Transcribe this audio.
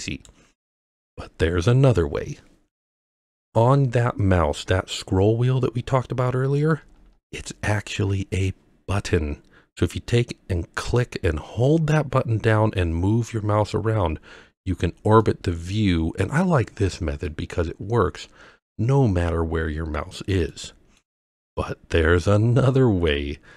PC. But there's another way. On that mouse, that scroll wheel that we talked about earlier, it's actually a button. So if you take and click and hold that button down and move your mouse around, you can orbit the view. And I like this method because it works no matter where your mouse is. But there's another way